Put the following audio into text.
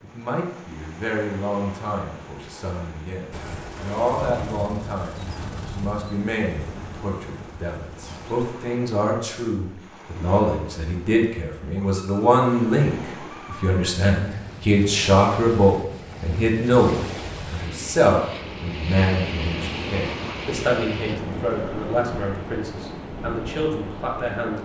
It might be a very long time before the sun begins. And all that long time, she must remain tortured with doubts. Both things are true. The knowledge that he did care for me was the one link, if you understand. He had shot her both, and hid no one but himself and the man for whom she cared. This time he came to the throne, and at last married the princess, and the children clapped their hands